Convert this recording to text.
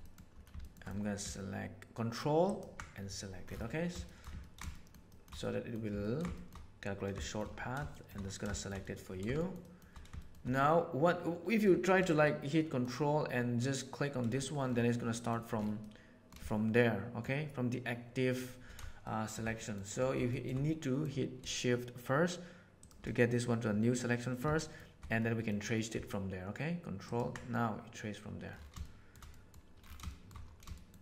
I'm gonna select control and select it, okay, so that it will calculate the short path, and it's gonna select it for you. Now what if you try to like hit control and just click on this one, then it's gonna start from there, okay, from the active selection. So you need to hit shift first to get this one to a new selection first, and then we can trace it from there, okay, control, now it trace from there.